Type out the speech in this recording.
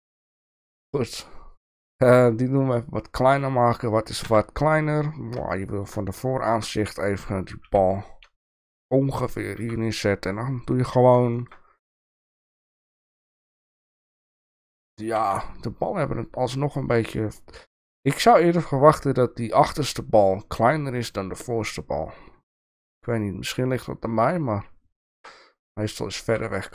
Goed. Die doen we even wat kleiner maken. Wat is wat kleiner? Nou, je wil van de vooraanzicht even die bal ongeveer hier neerzetten. En dan doe je gewoon... Ja, de bal hebben het alsnog een beetje... Ik zou eerder verwachten dat die achterste bal kleiner is dan de voorste bal. Ik weet niet, misschien ligt dat aan mij, maar meestal is verder weg